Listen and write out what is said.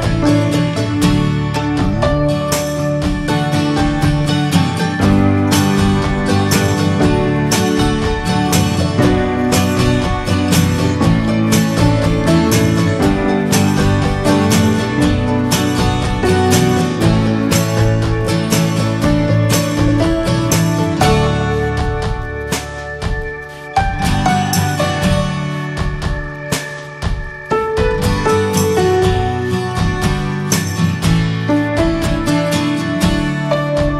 (no speech)